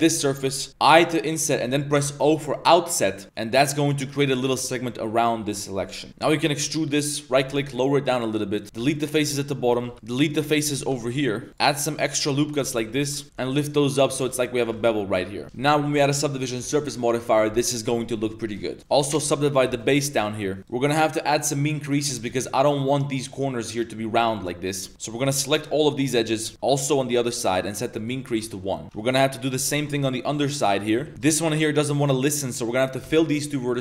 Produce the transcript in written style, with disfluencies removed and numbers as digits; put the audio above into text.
this surface, I to inset, and then press O for outset, and that's going to create a little segment around this selection. Now we can extrude this, right click, lower it down a little bit, delete the faces at the bottom, delete the faces over here, add some extra loop cuts like this, and lift those up so it's like we have a bevel right here. Now when we add a subdivision surface modifier, this is going to look pretty good. Also subdivide the base down here. We're gonna have to add some mean creases because I don't want these corners here to be round like this. So we're gonna select all of these edges, also on the other side, and set the mean crease to 1. We're gonna have to do the same thing on the underside here. This one here doesn't want to listen, so we're gonna have to fill these two vertices